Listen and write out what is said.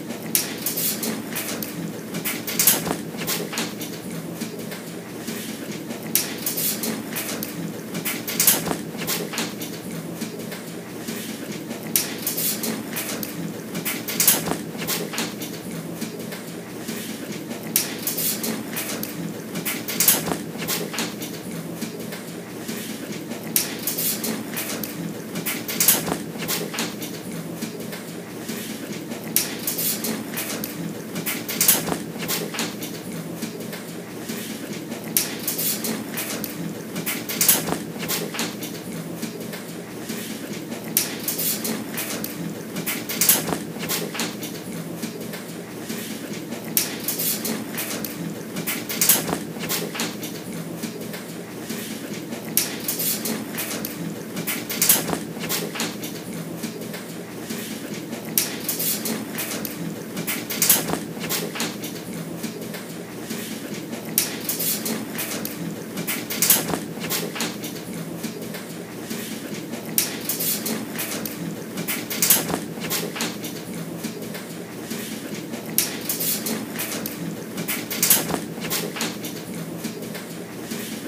(no speech)